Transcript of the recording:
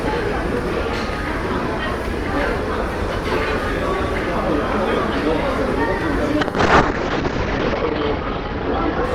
(no speech)